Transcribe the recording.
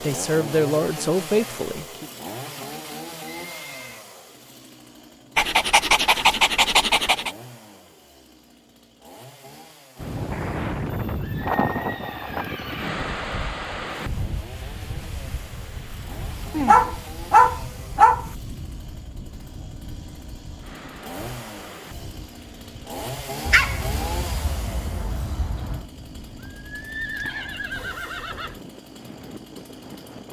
They serve their Lord so faithfully.